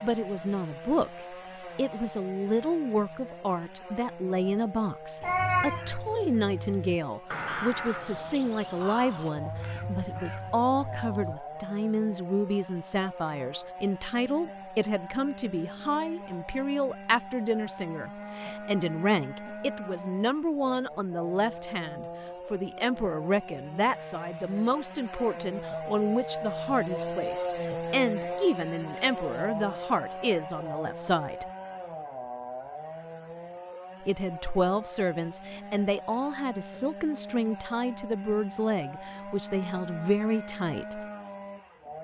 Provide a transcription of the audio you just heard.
But it was not a book. It was a little work of art that lay in a box, a toy nightingale, which was to sing like a live one, but it was all covered with diamonds, rubies, and sapphires. In title, it had come to be High Imperial After-Dinner Singer, and in rank, it was #1 on the left hand, for the emperor reckoned that side the most important on which the heart is placed, and even in an emperor, the heart is on the left side. It had 12 servants, and they all had a silken string tied to the bird's leg, which they held very tight.